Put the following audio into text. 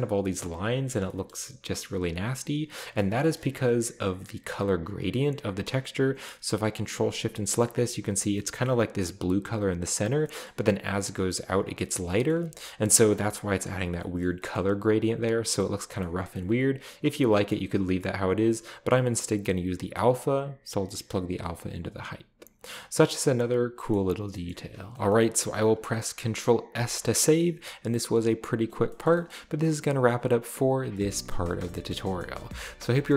of all these lines and it looks just really nasty, and that is because of the color gradient of the texture. So if I Control Shift and select this, you can see it's kind of like this blue color in the center, but then as it goes out it gets lighter, and so that's why it's adding that weird color gradient there, so it looks kind of rough and weird. If you like it, you could leave that how it is, but I'm instead going to use the alpha, so I'll just plug the alpha into the height. So that's just another cool little detail. Alright, so I will press Control S to save, and this was a pretty quick part, but this is going to wrap it up for this part of the tutorial. So I hope you're